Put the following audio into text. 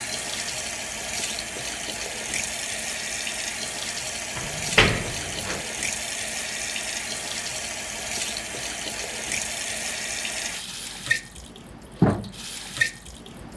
(no speech)